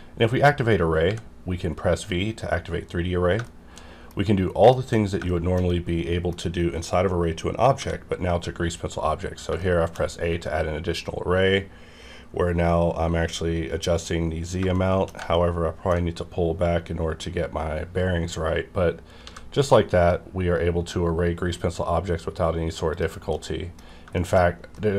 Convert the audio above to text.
And if we activate array, we can press V to activate 3D array. We can do all the things that you would normally be able to do inside of array to an object, but now to Grease Pencil objects. So here I've pressed A to add an additional array, where now I'm actually adjusting the Z amount. However, I probably need to pull back in order to get my bearings right. But just like that, we are able to array Grease Pencil objects without any sort of difficulty. In fact,